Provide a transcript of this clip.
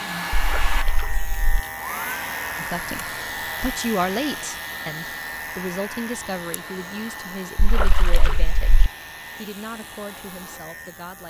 Reflecting. But you are late! And the resulting discovery he would use to his individual advantage. He did not accord to himself the godlike